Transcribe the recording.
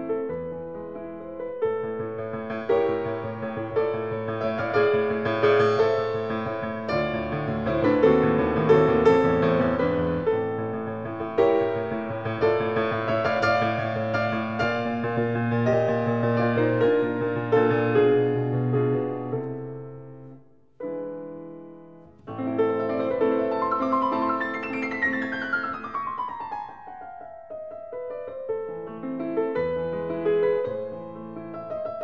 (no speech)